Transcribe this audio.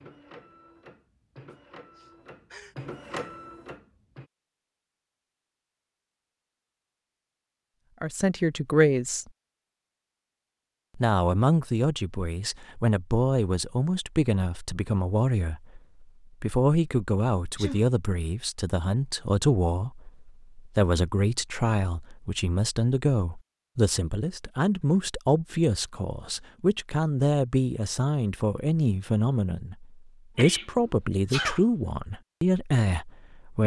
are sent here to graze. Now, among the Ojibways, when a boy was almost big enough to become a warrior, before he could go out with the other braves to the hunt or to war, there was a great trial which he must undergo. The simplest and most obvious course which can there be assigned for any phenomenon is probably the true one.